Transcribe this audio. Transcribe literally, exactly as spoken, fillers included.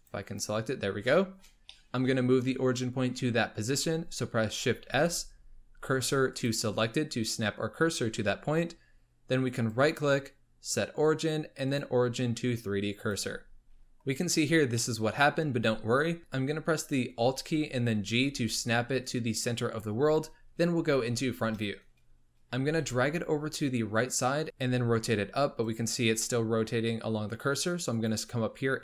If I can select it, there we go. I'm going to move the origin point to that position. So press Shift S, cursor to selected to snap our cursor to that point. Then we can right click, set origin, and then origin to three D cursor. We can see here this is what happened, but don't worry. I'm going to press the Alt key and then G to snap it to the center of the world. Then we'll go into front view. I'm going to drag it over to the right side and then rotate it up, but we can see it's still rotating along the cursor. So I'm going to come up here